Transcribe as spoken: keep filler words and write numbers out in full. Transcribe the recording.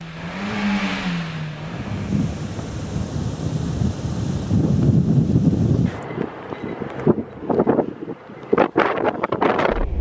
(no speech)